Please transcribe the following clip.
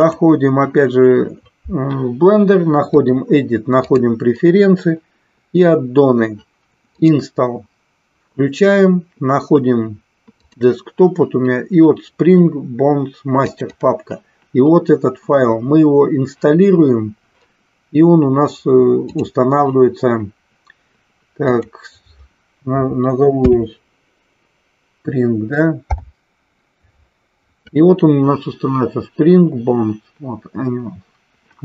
Заходим опять же в Blender, находим Edit, находим преференции и аддоны. Install. Включаем, находим десктоп, вот у меня, и вот Spring Bones Master папка. И вот этот файл, мы его инсталируем, и он у нас устанавливается, так, назову его Spring, да. И вот он у нас устанавливается Spring Bones. Вот они.